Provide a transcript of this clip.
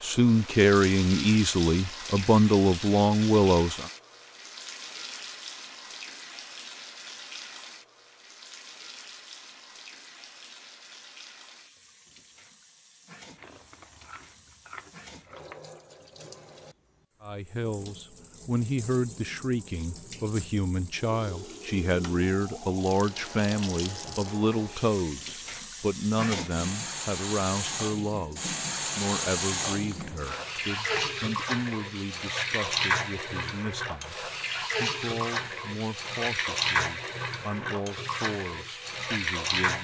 soon carrying easily a bundle of long willows. High hills when he heard the shrieking of a human child. She had reared a large family of little toads, but none of them had aroused her love, nor ever grieved her. And inwardly disgusted with his mishap, he crawled more cautiously on all fours to his living.